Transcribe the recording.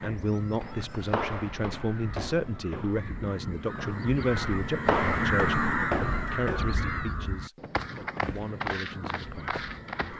And will not this presumption be transformed into certainty if we recognise in the doctrine universally rejected by the Church the characteristic features of one of the religions of the past?